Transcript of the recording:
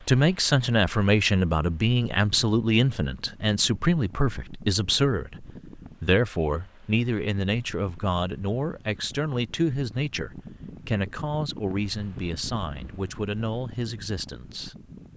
To make such an affirmation about a being absolutely infinite and supremely perfect is absurd. Therefore, neither in the nature of God nor externally to his nature can a cause or reason be assigned which would annul his existence.